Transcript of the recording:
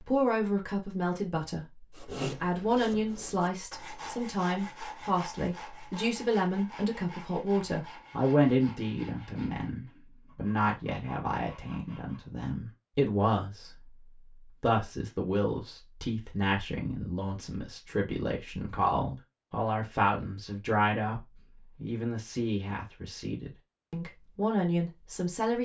Pour over a cup of melted butter. Add 1 onion sliced, some thyme, parsley, the juice of a lemon, and a cup of hot water. I went indeed unto men, but not yet have I attained unto them. It was. Thus is the will's teeth gnashing and lonesomest tribulation called. All our fountains have dried up, even the sea hath receded. 1 onion, some celery